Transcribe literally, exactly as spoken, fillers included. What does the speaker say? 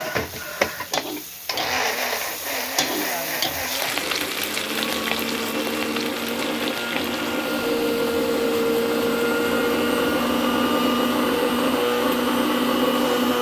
(no speech)